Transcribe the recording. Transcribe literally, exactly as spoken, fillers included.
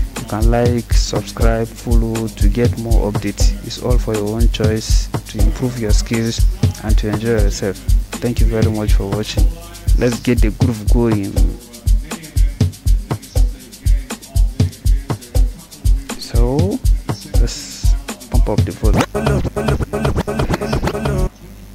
You can like, subscribe, follow to get more updates. It's all for your own choice to improve your skills and to enjoy yourself. Thank you very much for watching. Let's get the groove going. So let's pump up the volume.